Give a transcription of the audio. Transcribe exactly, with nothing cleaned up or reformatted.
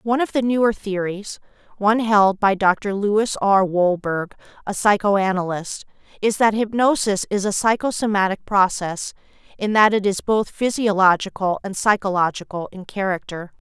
One of the newer theories, one held by Doctor Louis R. Wolberg, a psychoanalyst, is that hypnosis is a psychosomatic process in that it is both physiological and psychological in character.